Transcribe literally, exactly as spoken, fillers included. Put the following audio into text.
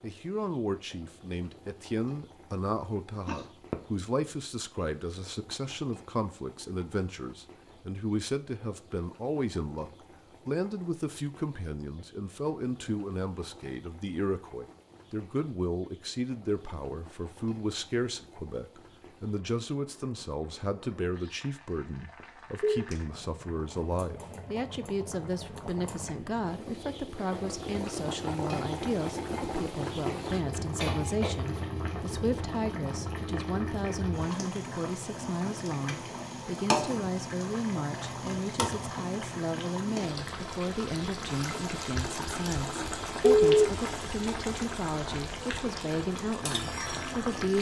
A Huron war chief named Etienne Anahotaha, whose life is described as a succession of conflicts and adventures, and who is said to have been always in luck, landed with a few companions and fell into an ambuscade of the Iroquois. Their goodwill exceeded their power, for food was scarce at Quebec, and the Jesuits themselves had to bear the chief burden of keeping the sufferers alive. The attributes of this beneficent God reflect the progress and social and moral ideals of a people well advanced in civilization. The swift Tigris, which is one thousand one hundred forty-six miles long, begins to rise early in March and reaches its highest level in May, before the end of June it begins to subsides. Evidence of a primitive mythology which was vague in outline, for the deeds